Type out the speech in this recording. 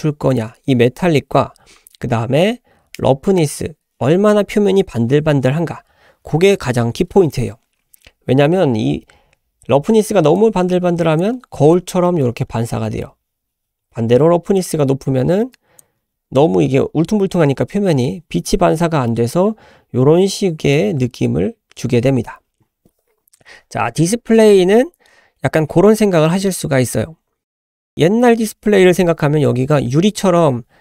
줄 거냐, 이 메탈릭과 그 다음에 러프니스, 얼마나 표면이 반들반들한가, 그게 가장 키포인트예요. 왜냐면 이 러프니스가 너무 반들반들하면 거울처럼 이렇게 반사가 돼요. 반대로 러프니스가 높으면은 너무 이게 울퉁불퉁하니까 표면이 빛이 반사가 안 돼서 이런 식의 느낌을 주게 됩니다. 자, 디스플레이는 약간 그런 생각을 하실 수가 있어요. 옛날 디스플레이를 생각하면 여기가 유리처럼